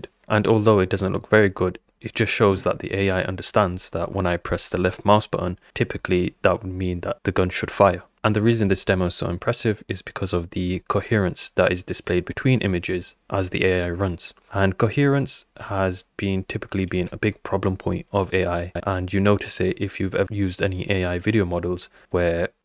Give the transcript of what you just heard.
And although it doesn't look very good, it just shows that the AI understands that when I press the left mouse button, typically that would mean that the gun should fire. And the reason this demo is so impressive is because of the coherence that is displayed between images as the AI runs. And coherence has typically been a big problem point of AI. And you notice it if you've ever used any AI video models where